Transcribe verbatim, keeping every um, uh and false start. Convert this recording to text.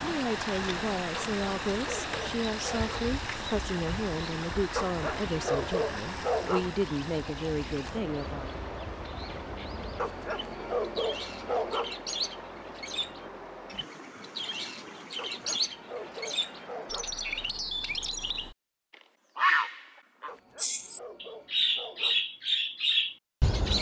Later you wear see our grace, she asked softly, pressing her hand on the Duke's arm ever so gently. We didn't make a very good thing of our...